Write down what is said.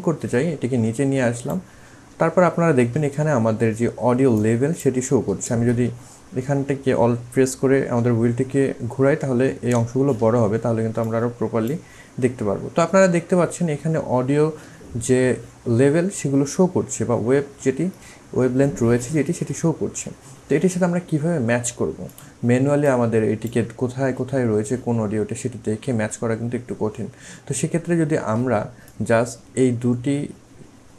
করতে চাই এটাকে নিচে নিয়ে আসলাম। তারপর আপনারা দেখবেন এখানে আমাদের যে অডিও লেভেল সেটি শো করছে। আমি যদি এখান থেকে অল প্রেস করে আমাদের হুইলটিকে ঘোরাই তাহলে এই অংশগুলো বড় হবে, তাহলে কিন্তু আমরা আরও প্রপারলি দেখতে পারবো। তো আপনারা দেখতে পাচ্ছেন এখানে অডিও যে লেভেল সেগুলো শো করছে, বা ওয়েভ লেন্থ রয়েছে সেটি শো করছে। তো এটির সাথে আমরা কীভাবে ম্যাচ করব, ম্যানুয়ালি আমাদের এটিকে কোথায় কোথায় রয়েছে কোন অডিওটা সেটি দেখে ম্যাচ করা কিন্তু একটু কঠিন। তো সেক্ষেত্রে যদি আমরা জাস্ট এই দুটি